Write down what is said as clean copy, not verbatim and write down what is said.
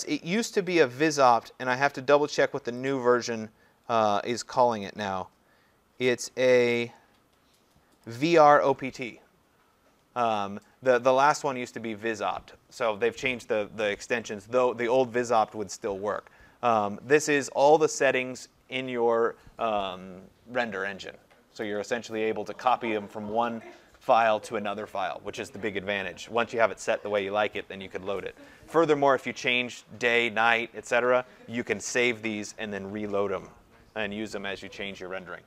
It used to be a VisOpt, and I have to double check what the new version is calling it now. It's a VROPT. The last one used to be VisOpt, so they've changed the extensions, though the old VisOpt would still work. This is all the settings in your render engine. So you're essentially able to copy them from one file to another file, which is the big advantage. Once you have it set the way you like it, then you can load it. Furthermore, if you change day, night, etc., you can save these and then reload them and use them as you change your rendering.